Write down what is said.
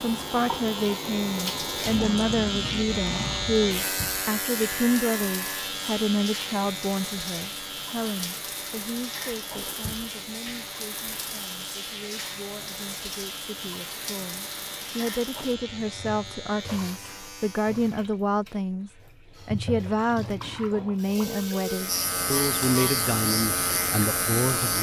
From Sparta they came, and the mother was Leda, who, after the twin brothers, had another child born to her, Helen, for whose sake the sons of many Trojan sons were to wage war against the great city of Troy. She had dedicated herself to Artemis, the guardian of the wild things, and she had vowed that she would remain unwedded. The jewels were made of diamonds, and the floors of